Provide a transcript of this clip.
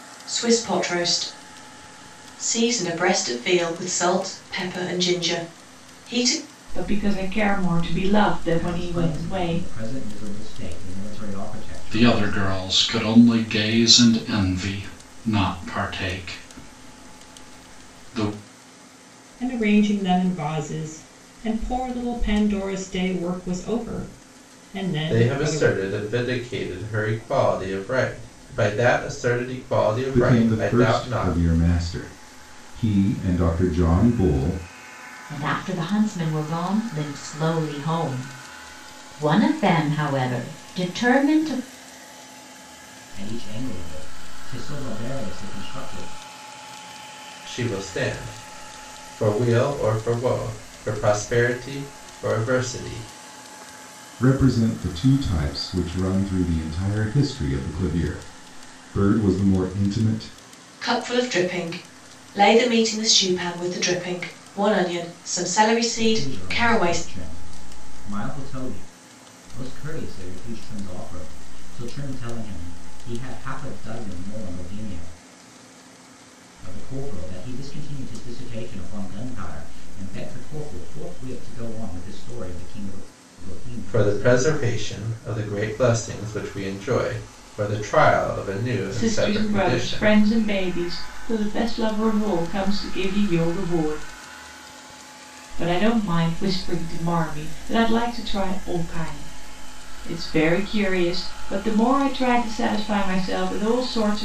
Swiss pot roast. Season a breast of veal with salt, pepper and ginger. Heat it. But because I care more to be loved than when he went his way. The other girls could only gaze and envy, not partake. And arranging them in vases, and poor little Pandora's day work was over. And then they have asserted and vindicated her equality of right. By that asserted equality of right, I doubt not. Of your master, he and Dr. John Bull. And after the huntsmen were gone, lived slowly home. One of them, however, determined to. At each angle of it, 'tis so barbarously constructed. She will stand, for weal or for woe, for prosperity or adversity. Represent the two types which run through the entire history of the clavier. Bird was the more intimate. Cupful of dripping. Lay the meat in the stew pan with the dripping. 1 onion, some celery seed, caraway. Miles will tell you. Most courteously refused Trim's offer, till Trim telling him he had half a dozen more in Bohemia. Of the corporal that he discontinued his dissertation upon gunpowder and begged the corporal forthwith to go on with his story of the King of Bohemia. For the preservation of the great blessings which we enjoy, for the trial of a new and separate condition. Sisters and brothers, friends and babies, for the best lover of all comes to give you your reward. But I don't mind whispering to Marmee that I'd like to try all kinds. It's very curious, but the more I try to satisfy myself with all sorts of